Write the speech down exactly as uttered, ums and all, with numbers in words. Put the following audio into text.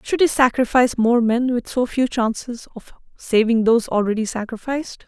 Should he sacrifice more men with so few chances of saving those already sacrificed?